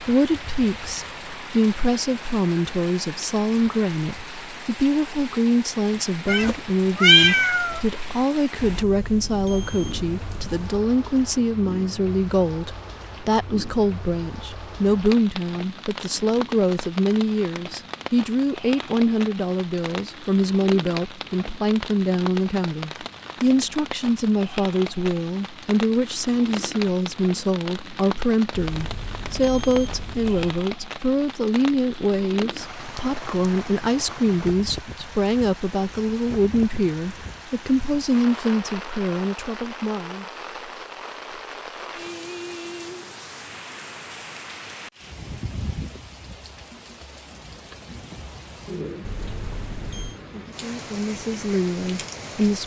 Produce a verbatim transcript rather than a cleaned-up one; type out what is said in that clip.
Wooded peaks, the impressive promontories of solemn granite, the beautiful green slants of bank and ravine, did all they could to reconcile Okochee to the delinquency of miserly gold. That was Cold Branch, no boom town, but the slow growth of many years. He drew eight one hundred dollar bills from his money belt and planked them down on the counter. The instructions in my father's will, under which Sandy's seal has been sold, are peremptory. Sailboats and rowboats furrowed the lenient waves. Popcorn and ice cream booths sprang up about the little wooden pier, like composing infants of prayer on a troubled mind. Mister and Missus Leary, and the